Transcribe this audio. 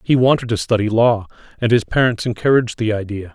He wanted to study law, and his parents encouraged the idea.